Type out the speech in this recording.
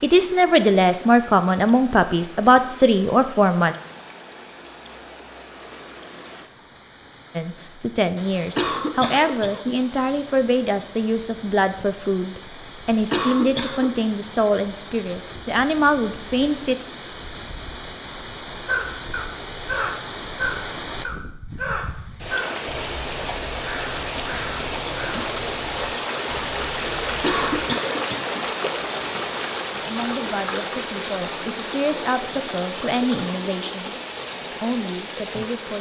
It is nevertheless more common among puppies about 3 or 4 months to 10 years. However, he entirely forbade us the use of blood for food, and esteemed it to contain the soul and spirit. The animal would fain sit among the body of the people. Is a serious obstacle to any innovation. It's only that they report